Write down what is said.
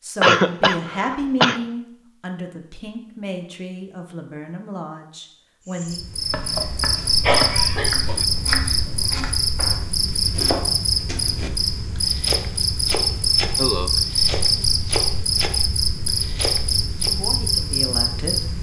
So it will be a happy meeting under the pink May tree of Laburnum Lodge when Hello. Before he could be elected,